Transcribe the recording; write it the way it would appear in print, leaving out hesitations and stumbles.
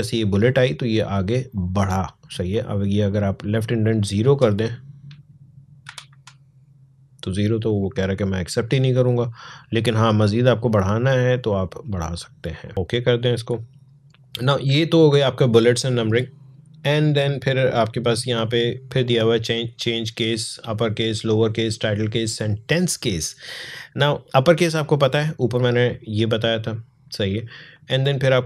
जैसे ये बुलेट आई तो ये आगे बढ़ा, सही है। अब ये अगर आप लेफ्ट इंडेंट 0 कर दें तो 0 तो वो कह रहा है कि मैं एक्सेप्ट ही नहीं करूँगा, लेकिन हाँ मज़ीद आपको बढ़ाना है तो आप बढ़ा सकते हैं। ओके कर दें इसको ना। ये तो हो गए आपका bullets and numbering. And then फिर आपके पास यहाँ पे फिर दिया हुआ है change case, upper case, lower case, title case, sentence case. ना अपर केस आपको पता है, ऊपर मैंने ये बताया था, सही है। एंड देन फिर आप